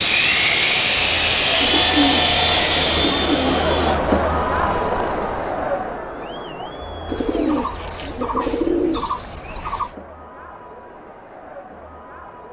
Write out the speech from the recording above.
(no speech)